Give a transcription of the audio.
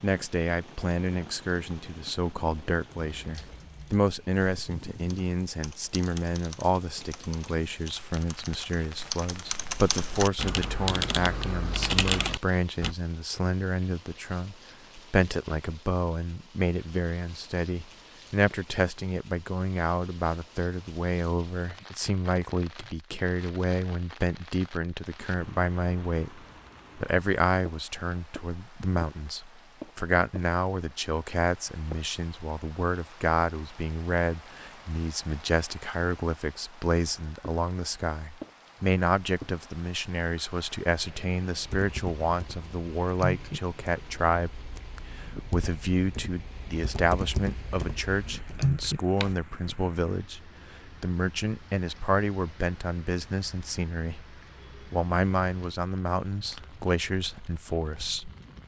Next day, I planned an excursion to the so-called Dirt Glacier, the most interesting to Indians and steamermen of all the Stickeen glaciers from its mysterious floods. But the force of the torrent acting on the submerged branches and the slender end of the trunk bent it like a bow and made it very unsteady, and after testing it by going out about a third of the way over, it seemed likely to be carried away when bent deeper into the current by my weight. But every eye was turned toward the mountains. Forgotten now were the Chilcats and missions, while the word of God was being read in these majestic hieroglyphics blazoned along the sky. The main object of the missionaries was to ascertain the spiritual wants of the warlike Chilcat tribe, with a view to the establishment of a church and school in their principal village. The merchant and his party were bent on business and scenery, while my mind was on the mountains, glaciers, and forests.